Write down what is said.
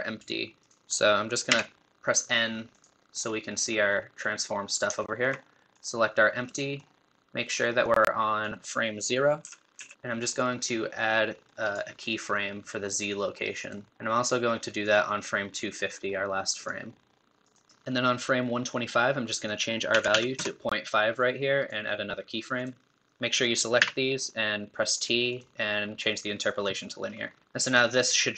empty. So I'm just going to press N so we can see our transform stuff over here. Select our empty, make sure that we're on frame 0, and I'm just going to add a keyframe for the Z location. And I'm also going to do that on frame 250, our last frame. And then on frame 125, I'm just going to change our value to 0.5 right here and add another keyframe. Make sure you select these and press T and change the interpolation to linear. And so now this should